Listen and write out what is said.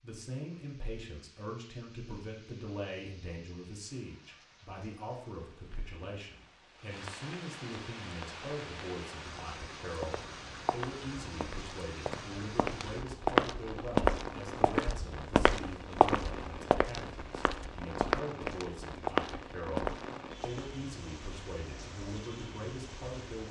The same impatience urged him to prevent the delay and danger of a siege by the offer of capitulation, and as soon as the Athenians heard the voice of the Bacchic herald, they were easily persuaded to deliver the greatest part of their wealth as the ransom of the city of Lerna and its inhabitants. And as heard the voice of the Bacchic herald, they were easily persuaded to deliver the greatest part of their